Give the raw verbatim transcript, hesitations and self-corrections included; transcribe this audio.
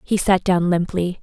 He sat down limply.